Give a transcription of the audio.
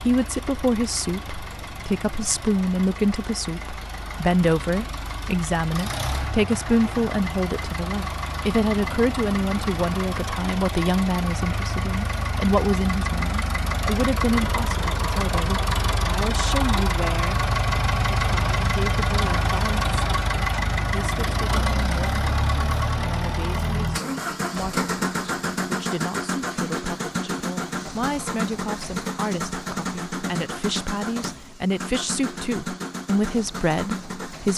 He would sit before his soup, take up his spoon and look into the soup, bend over it, examine it, take a spoonful and hold it to the light. If it had occurred to anyone to wonder at the time what the young man was interested in, and what was in his mind, it would have been impossible to tell by look. "I'll show you where," the gave the boy a violent slap. His foot stood on the floor, and on the day's face, marked which did not suit little Papa Chipola. "My Smerdyakov's an artist at coffee, and at fish patties, and at fish soup too, and with his bread, his